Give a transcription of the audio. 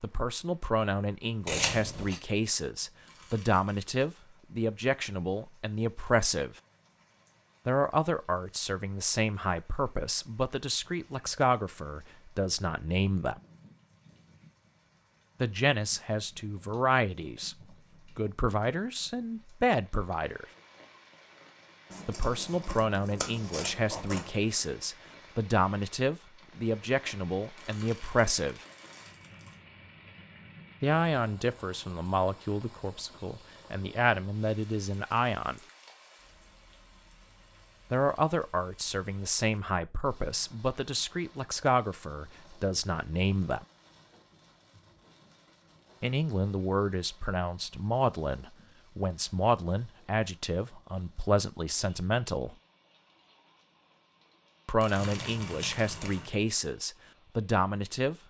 The personal pronoun in English has three cases: the nominative, the objectionable, and the oppressive. There are other arts serving the same high purpose, but the discreet lexicographer does not name them. The genus has two varieties: good providers and bad providers. The personal pronoun in English has three cases: the nominative, the objectionable, and the oppressive. The ion differs from the molecule, the corpuscle, and the atom in that it is an ion. There are other arts serving the same high purpose, but the discreet lexicographer does not name them. In England, the word is pronounced maudlin, whence maudlin, adjective, unpleasantly sentimental. Pronoun in English has three cases: the nominative,